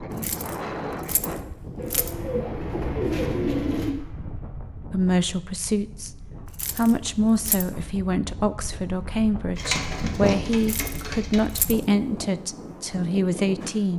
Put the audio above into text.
Commercial pursuits. How much more so if he went to Oxford or Cambridge, where he could not be entered till he was 18.